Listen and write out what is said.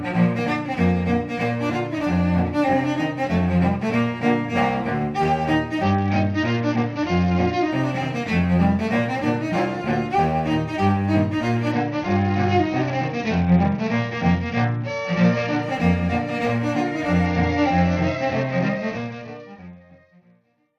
(no speech)